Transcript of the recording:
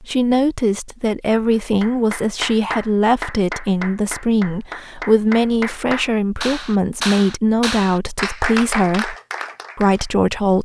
She noticed that everything was as she had left it in the spring, with many fresher improvements made no doubt to please her. Right, George Holt.